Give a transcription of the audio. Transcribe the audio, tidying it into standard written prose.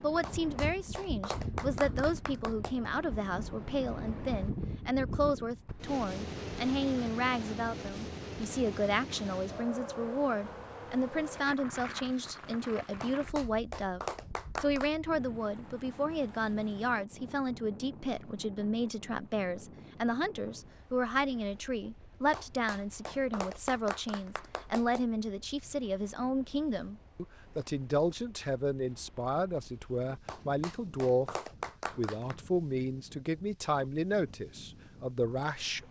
But what seemed very strange was that those people who came out of the house were pale and thin, and their clothes were torn and hanging in rags about them. You see, a good action always brings its reward, and the Prince found himself changed into a beautiful white dove. So he ran toward the wood, but before he had gone many yards he fell into a deep pit which had been made to trap bears, and the hunters, who were hiding in a tree, leapt down and secured him with several chains, and led him into the chief city of his own kingdom. That indulgent heaven inspired, as it were, my little dwarf with artful means to give me timely notice of the rash